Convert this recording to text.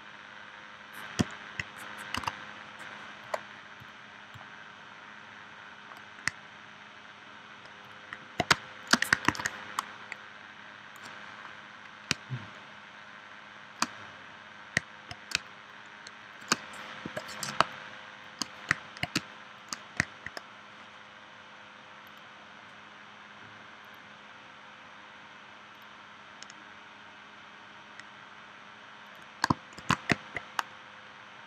(no speech)